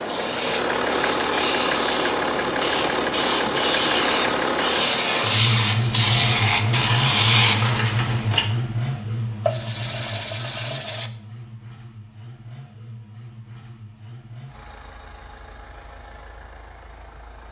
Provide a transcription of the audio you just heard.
(no speech)